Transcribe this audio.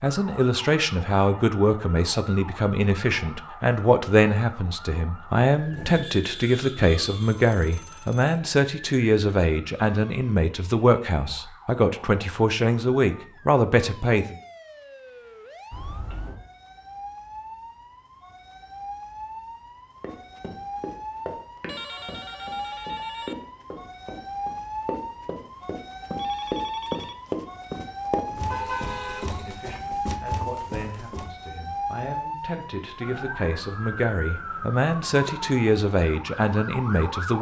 As an illustration of how a good worker may suddenly become inefficient, and what then happens to him, I am tempted to give the case of McGarry, a man 32 years of age and an inmate of the workhouse. I got 24 shillings a week, rather better pay than... tempted to give the case of McGarry, a man 32 years of age and an inmate of the